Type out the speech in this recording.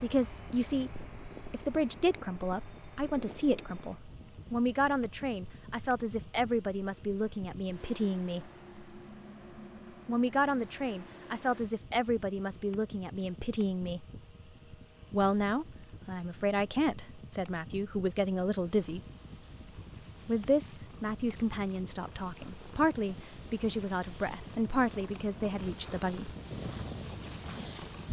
Because, you see, if the bridge did crumple up, I'd want to see it crumple. When we got on the train, I felt as if everybody must be looking at me and pitying me. Well now, I'm afraid I can't, said Matthew, who was getting a little dizzy. With this, Matthew's companion stopped talking, partly because she was out of breath, and partly because they had reached the buggy.